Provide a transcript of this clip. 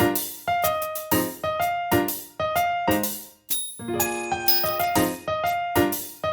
(no speech)